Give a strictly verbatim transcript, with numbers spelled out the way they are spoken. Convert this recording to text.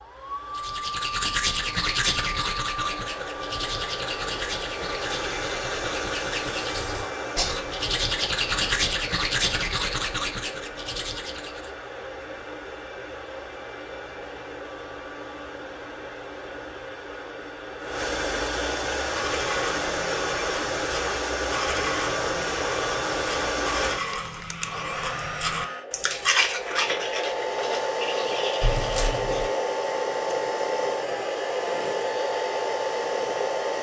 (no speech)